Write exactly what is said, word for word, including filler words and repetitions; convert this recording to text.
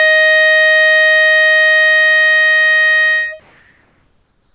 (no speech)